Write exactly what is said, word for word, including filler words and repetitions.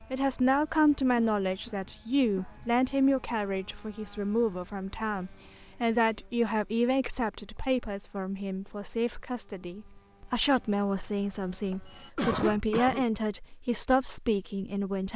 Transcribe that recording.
It has now come to my knowledge that you lent him your carriage for his removal from town, and that you have even accepted papers from him for safe custody." A short man was saying something, but when Pierre entered he stopped speaking and went